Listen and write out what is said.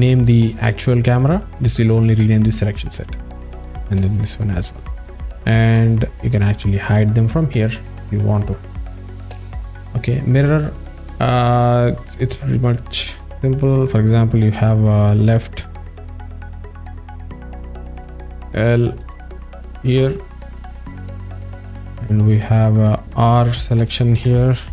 name the actual camera, this will only rename the selection set, and then this one as well. And you can actually hide them from here if you want to. Okay, mirror, it's pretty much simple. For example, you have a left L here, and we have a R selection here.